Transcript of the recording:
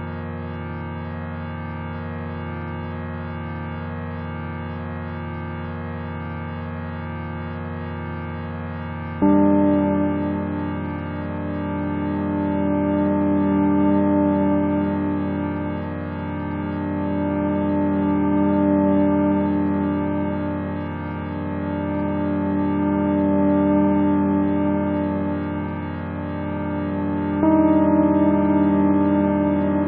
(no speech)